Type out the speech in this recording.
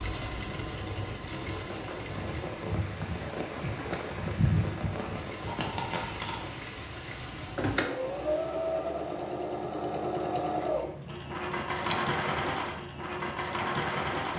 (no speech)